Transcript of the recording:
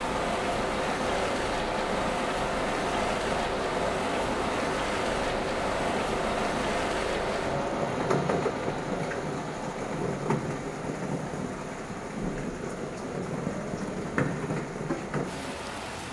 (no speech)